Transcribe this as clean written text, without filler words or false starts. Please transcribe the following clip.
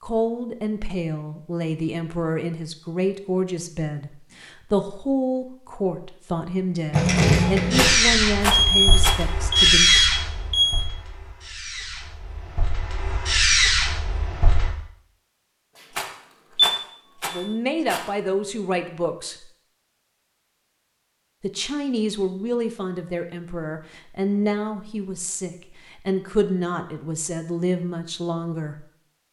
Cold and pale lay the emperor in his great gorgeous bed. The whole court thought him dead, and each one ran to pay respects to the... made up by those who write books. The Chinese were really fond of their emperor, and now he was sick and could not, it was said, live much longer.